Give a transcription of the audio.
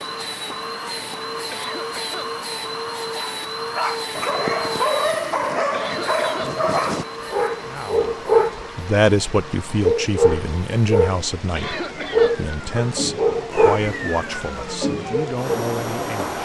That is what you feel chiefly in the engine house at night. The intense, quiet watchfulness. You don't know any English.